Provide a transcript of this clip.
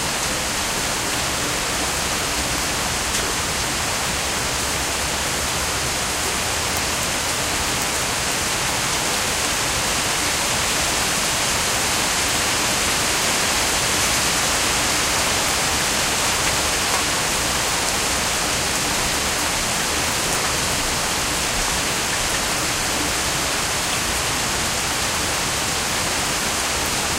(no speech)